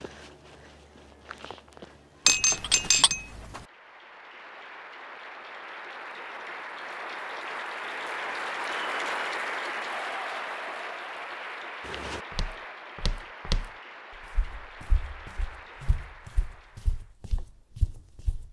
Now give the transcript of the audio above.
(no speech)